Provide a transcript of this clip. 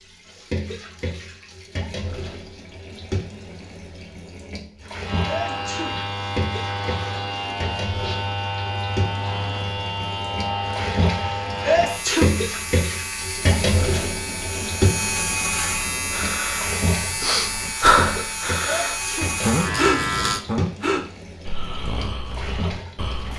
(no speech)